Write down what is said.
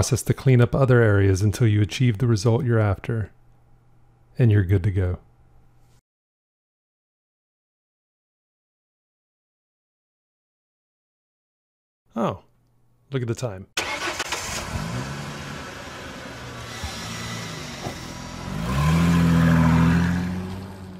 process to clean up other areas until you achieve the result you're after, and you're good to go. Oh, look at the time.